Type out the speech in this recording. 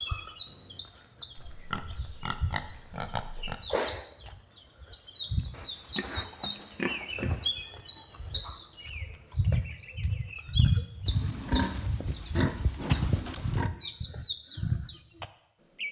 (no speech)